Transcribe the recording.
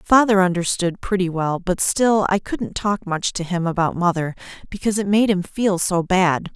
Father understood pretty well, but still I couldn't talk much to him about Mother because it made him feel so bad.